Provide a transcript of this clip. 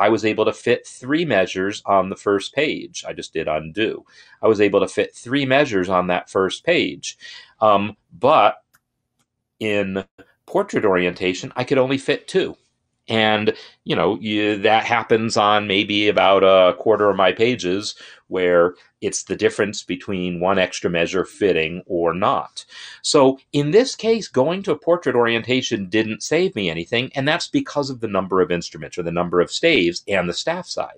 I was able to fit 3 measures on the first page. I just did undo. I was able to fit 3 measures on that first page. But in portrait orientation, I could only fit 2. And, you know, that happens on maybe about a quarter of my pages where it's the difference between 1 extra measure fitting or not. So in this case, going to a portrait orientation didn't save me anything, and that's because of the number of instruments or the number of staves and the staff size.